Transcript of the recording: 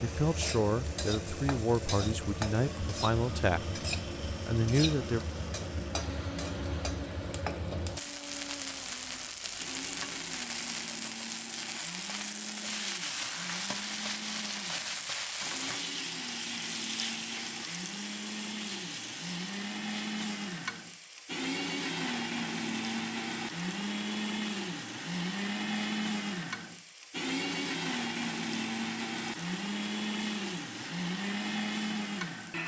They felt sure that the three war parties would unite for the final attack, and they knew that their